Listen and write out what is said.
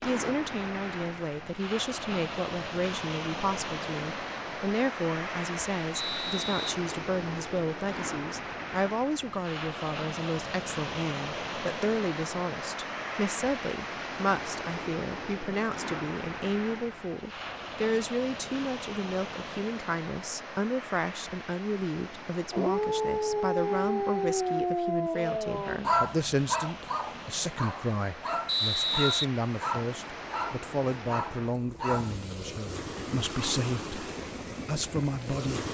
He has entertained an idea of late that he wishes to make what reparation may be possible to me, and therefore, as he says, does not choose to burden his will with legacies. I have always regarded your father as a most excellent man, but thoroughly dishonest. Miss Sedley must, I fear, be pronounced to be an amiable fool. There is really too much of the milk of human kindness, unrefreshed and unrelieved of its mawkishness by the rum or whiskey of human frailty in her." At this instant a second cry, less piercing than the first, but followed by prolonged groaning, was heard. "Must be saved. As for my body,